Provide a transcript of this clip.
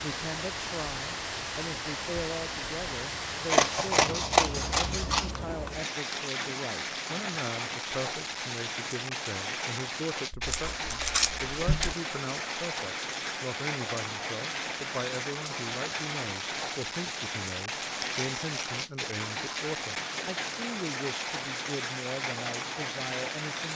We can but try, and if we fail altogether, there is still virtue in every futile effort toward the right. When a man is perfect to make a given thing, and has brought it to perfection, his right will be pronounced perfect, not only by himself, but by everyone who rightly knows, or thinks that he knows, the intention and aim of its author. I truly wish to be good more than I desire anything